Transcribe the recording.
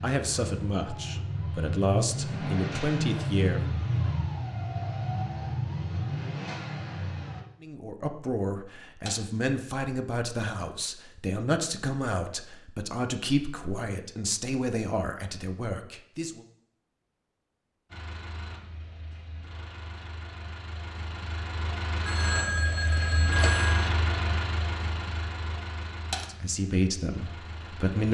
I have suffered much, but at last, in the 20th year, or uproar as of men fighting about the house. They are not to come out, but are to keep quiet and stay where they are at their work. This will as he bade them, but